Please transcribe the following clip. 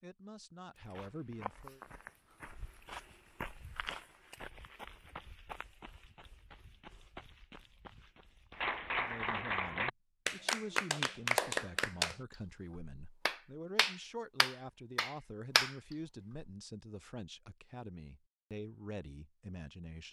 It must not, however, be inferred. She was unique in this respect among her countrywomen. They were written shortly after the author had been refused admittance into the French Academy. A ready imagination.